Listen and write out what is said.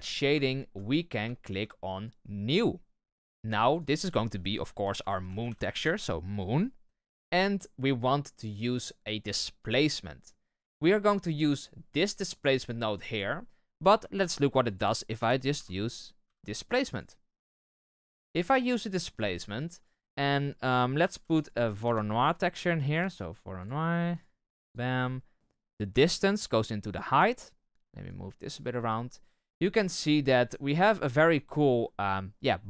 shading, we can click on new. Now this is going to be, of course, our moon texture, so moon. And we want to use a displacement. We are going to use this displacement node here, but let's look what it does if I just use displacement. If I use a displacement, and let's put a Voronoi texture in here, so Voronoi, bam. The distance goes into the height. Let me move this a bit around. You can see that we have a very cool